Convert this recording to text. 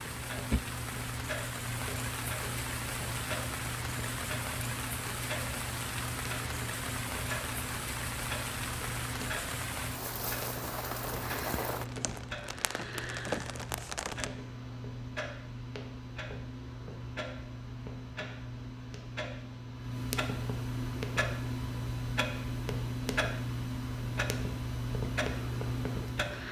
(no speech)